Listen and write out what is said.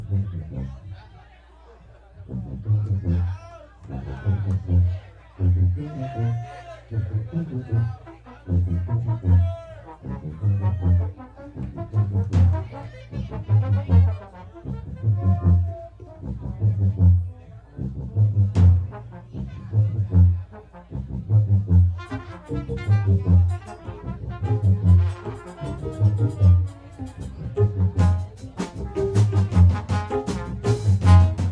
(no speech)